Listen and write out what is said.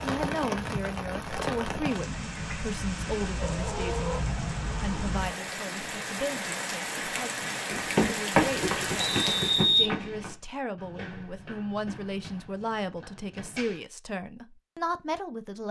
We have known here in Europe 2 or 3 women, persons older than Miss Daisy, and provided her with possibilities against her husband, who were great, dangerous, terrible women with whom one's relations were liable to take a serious turn. Do not meddle with the